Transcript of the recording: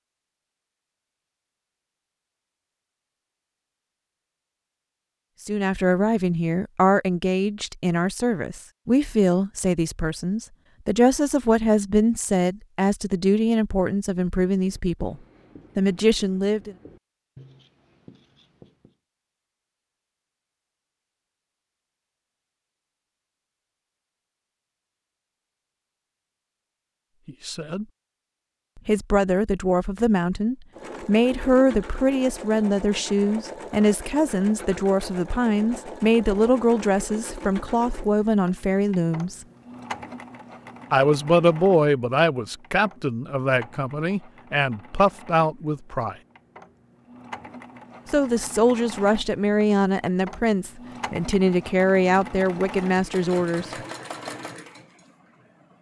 Soon after arriving here, are engaged in our service. We feel, say these persons, the justice of what has been said as to the duty and importance of improving these people. The magician lived in... He said. His brother, the dwarf of the mountain, made her the prettiest red leather shoes, and his cousins, the dwarfs of the pines, made the little girl dresses from cloth woven on fairy looms. I was but a boy, but I was captain of that company, and puffed out with pride. So the soldiers rushed at Mariana and the prince, intending to carry out their wicked master's orders.